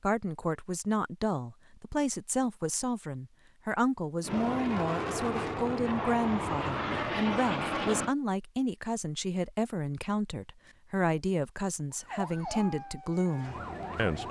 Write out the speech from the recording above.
Gardencourt was not dull. The place itself was sovereign. Her uncle was more and more a sort of golden grandfather, and Ralph was unlike any cousin she had ever encountered, her idea of cousins having tended to gloom.